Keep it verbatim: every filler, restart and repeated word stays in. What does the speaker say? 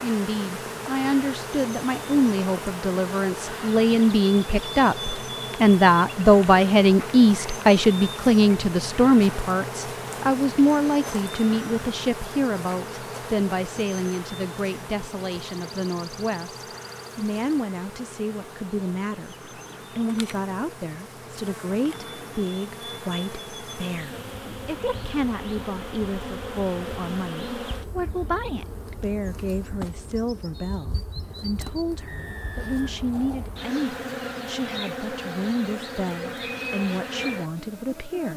Indeed, I understood that my only hope of deliverance lay in being picked up, and that, though by heading east I should be clinging to the stormy parts, I was more likely to meet with a ship hereabouts than by sailing into the great desolation of the northwest. The man went out to see what could be the matter, and when he got out there stood a great, big, white bear. If it cannot be bought either for gold or money, what will buy it? The bear gave her a silver bell and told her that when she needed anything, she had but to ring this bell, and what she wanted would appear.